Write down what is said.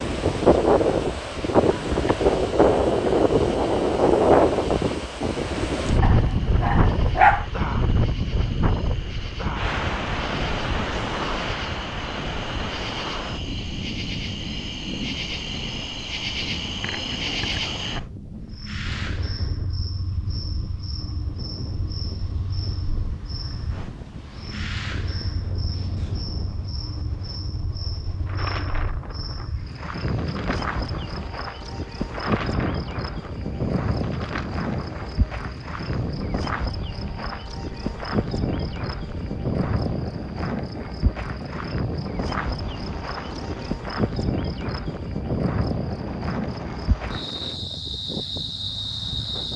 (no speech)